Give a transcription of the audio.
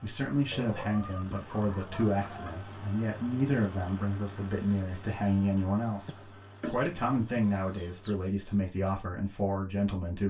We certainly should have hanged him but for the 2 accidents, and yet neither of them brings us a bit nearer to hanging anyone else. Quite a common thing nowadays for ladies to make the offer, and for gentlemen to